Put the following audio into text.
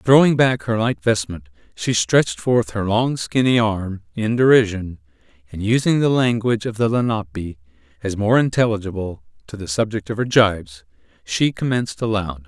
Throwing back her light vestment, she stretched forth her long skinny arm in derision, and using the language of the Lenape as more intelligible to the subject of her jibes, she commenced aloud.